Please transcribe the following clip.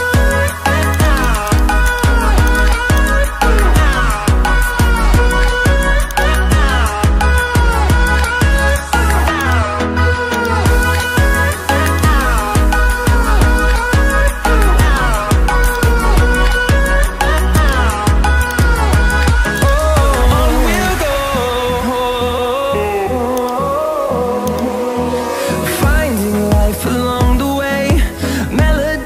(no speech)